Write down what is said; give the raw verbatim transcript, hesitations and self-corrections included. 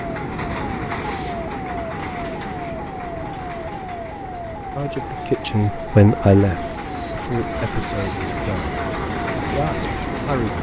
Charge of the kitchen when I left, before the episode was done. Gasp, hurried